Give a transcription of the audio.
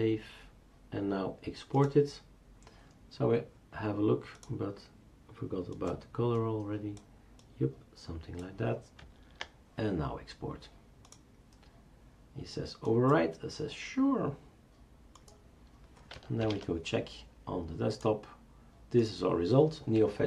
Save and now export it. So we have a look, but I forgot about the color already. Yep, something like that. And now export. He says overwrite. I says sure. And then we go check on the desktop. This is our result, NeoFetch